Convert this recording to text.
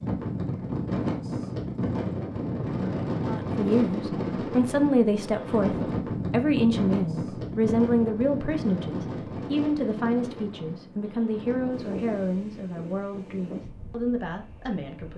For years, and suddenly they stepped forth, every inch a man, resembling the real personages, even to the finest features, and become the heroes or heroines of our world of dreams. In the bath, a man completely